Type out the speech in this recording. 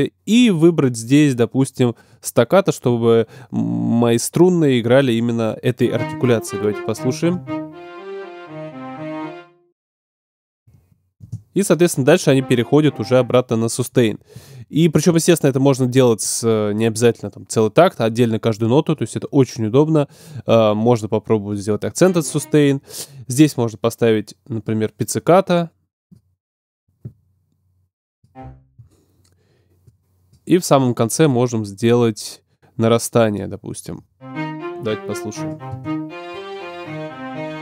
и выбрать здесь, допустим, стаккато, чтобы мои струнные играли именно этой артикуляцией. Давайте послушаем. И, соответственно, дальше они переходят уже обратно на сустейн. И причем, естественно, это можно делать не обязательно там целый такт, а отдельно каждую ноту. То есть это очень удобно. Можно попробовать сделать акцент от сустейн. Здесь можно поставить, например, пиццикато. И в самом конце можем сделать нарастание, допустим. Давайте послушаем.